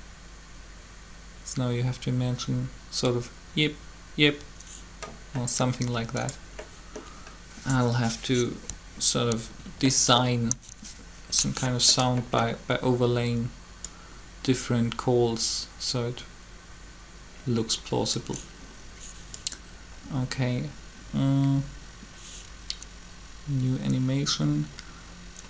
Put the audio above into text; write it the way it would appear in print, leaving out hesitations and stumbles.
So now you have to mention sort of yep, yep, or something like that. I'll have to sort of design some kind of sound by overlaying different calls so it looks plausible. Okay, new animation.